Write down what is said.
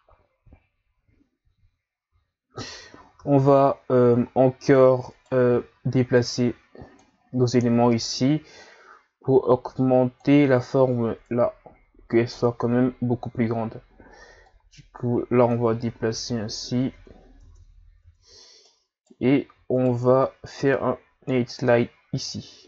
On va encore déplacer nos éléments ici pour augmenter la forme là, qu'elle soit quand même beaucoup plus grande. Du coup, là, on va déplacer ainsi. Et on va faire un slide ici.